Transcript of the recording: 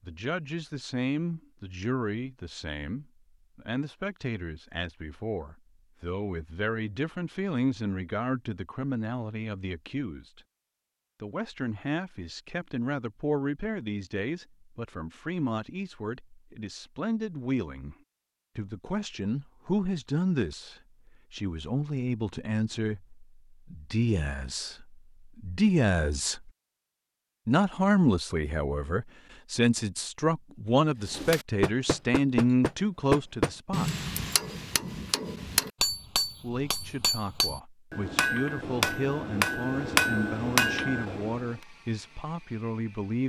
The judge is the same, the jury the same, and the spectators as before, though with very different feelings in regard to the criminality of the accused. The western half is kept in rather poor repair these days, but from Fremont eastward it is splendid wheeling. To the question, "Who has done this?" she was only able to answer, "Diaz. Diaz." Not harmlessly, however, since it struck one of the spectators standing too close to the spot. Lake Chautauqua, which beautiful hill and forest-embowered sheet of water, is popularly believed